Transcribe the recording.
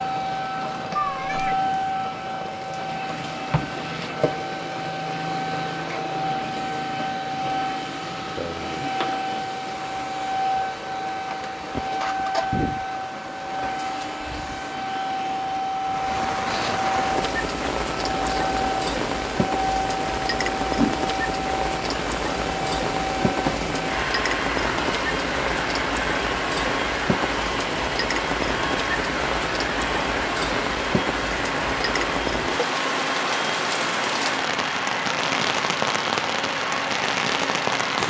(no speech)